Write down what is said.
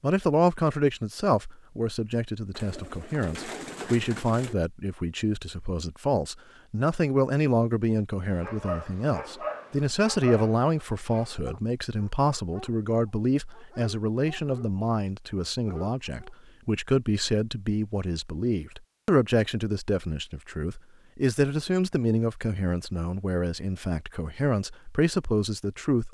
But if the law of contradiction itself were subjected to the test of coherence, we should find that, if we choose to suppose it false, nothing will any longer be incoherent with anything else. The necessity of allowing for falsehood makes it impossible to regard belief as a relation of the mind to a single object, which could be said to be what is believed. Another objection to this definition of truth is that it assumes the meaning of coherence known, whereas in fact coherence presupposes the truth